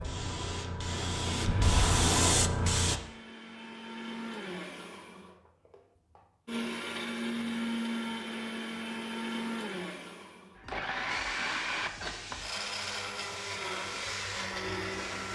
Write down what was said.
(no speech)